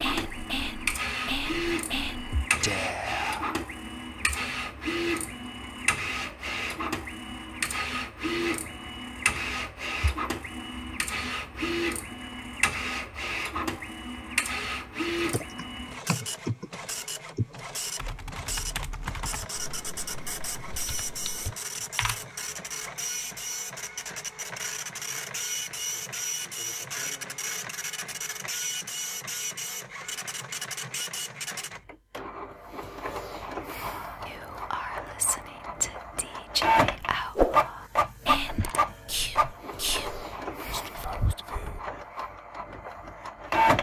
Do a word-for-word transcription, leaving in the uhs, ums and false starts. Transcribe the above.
(no speech)